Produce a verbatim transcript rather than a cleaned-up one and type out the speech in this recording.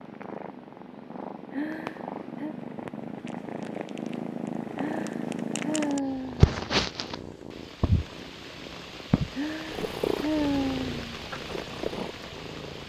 (no speech)